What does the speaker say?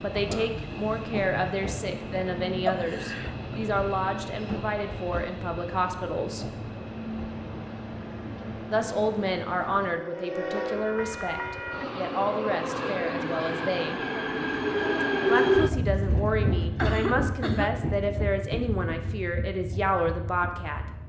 but they take more care of their sick than of any others. These are lodged and provided for in public hospitals. Thus old men are honored with a particular respect, yet all the rest fare as well as they. Black Pussy doesn't worry me, but I must confess that if there is anyone I fear, it is Yowler the Bobcat.